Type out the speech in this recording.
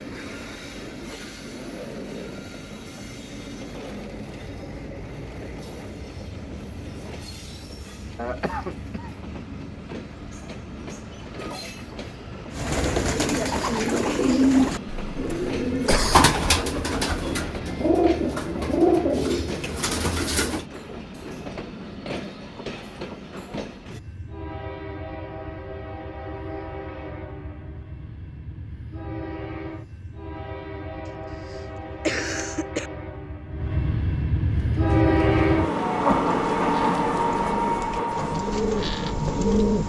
(no speech)